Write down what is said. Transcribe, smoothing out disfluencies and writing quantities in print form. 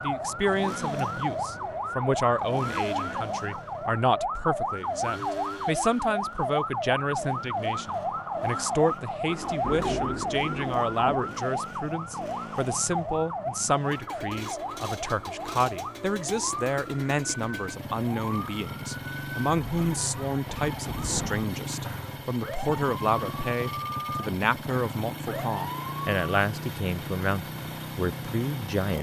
The experience of an abuse, from which our own age and country are not perfectly exempt, may sometimes provoke a generous indignation and extort the hasty wish of exchanging our elaborate jurisprudence for the simple and summary decrees of a Turkish Qadi. There exist there immense numbers of unknown beings, among whom swarm types of the strangest, from the porter of La Rapée to the knacker of Montfaucon. And at last he came to a mountain where 3 giants